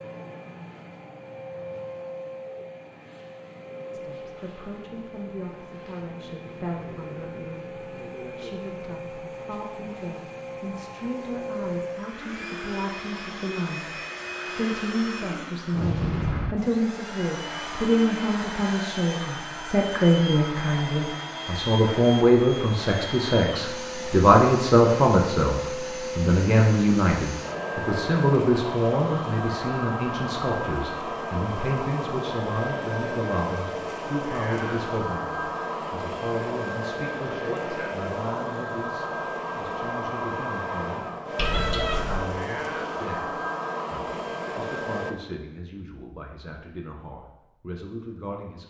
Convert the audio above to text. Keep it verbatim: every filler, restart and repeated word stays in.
Steps approaching from the opposite direction fell upon her ear. She looked up with faltering gait and strained her eyes out into the blackness of the night, continuing thus for some moments, until Missus Ward, putting her hand upon his shoulder, said gravely and kindly, "I saw the form waver from sex to sex, dividing itself from itself, and then again reunited. But the symbol of this form may be seen in ancient sculptures, and in paintings which survive beneath the lava, true power that is forgotten. As a horrible and unspeakable shape, divine or beast, was changed into human form, following death." Mister Clark is sitting, as usual, by his after-dinner hearth, resolutely guarding his